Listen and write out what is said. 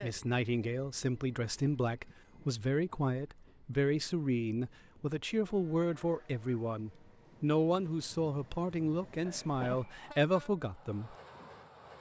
Miss Nightingale, simply dressed in black, was very quiet, very serene, with a cheerful word for every one. No one who saw her parting look and smile ever forgot them.